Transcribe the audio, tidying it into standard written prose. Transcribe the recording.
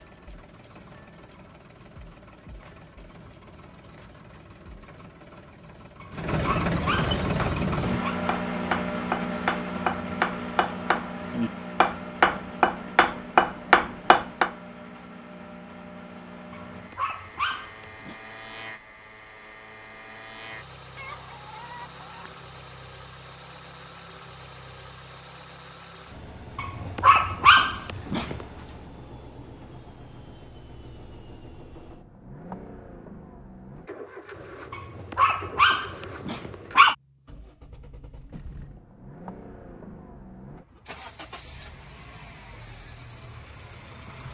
(no speech)